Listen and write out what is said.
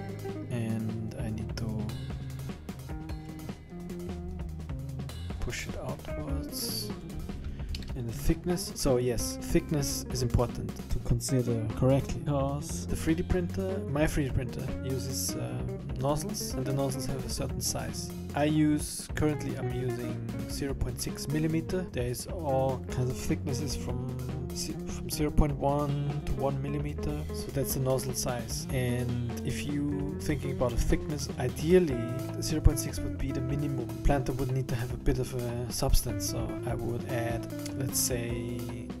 and I need to push it outwards. And the thickness, so yes, thickness is important to consider correctly, because the 3D printer, my 3D printer, uses nozzles, and the nozzles have a certain size. Currently I'm using 0.6 millimeter. There is all kinds of thicknesses from 0.1 to 1 millimeter, so that's the nozzle size. And if you thinking about a thickness, ideally 0.6 would be the minimum. The planter would need to have a bit of a substance, so I would add, let's say,